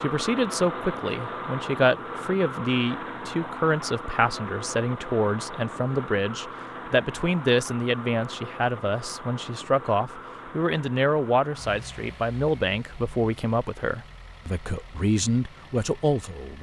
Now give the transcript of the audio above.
She proceeded so quickly when she got free of the two currents of passengers setting towards and from the bridge that between this and the advance she had of us when she struck off, we were in the narrow waterside street by Millbank before we came up with her. The cook reasoned were to alter all